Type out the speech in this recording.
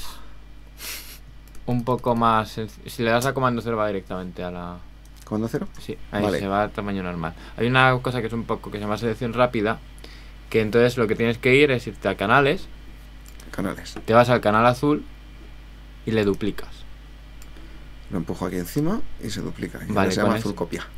un poco más... Si le das a comando 0 va directamente a la... ¿Comando 0? Sí, ahí vale. Se va a tamaño normal. Hay una cosa que es un poco que se llama selección rápida, que entonces lo que tienes que ir es irte a canales. Te vas al canal azul y le duplicas. Lo empujo aquí encima y se duplica. Y vale, se llama azul copia.